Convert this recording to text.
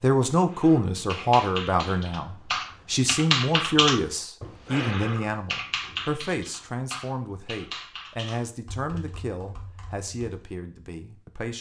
There was no coolness or hauteur about her now. She seemed more furious, even than the animal. Her face transformed with hate, and as determined to kill as he had appeared to be.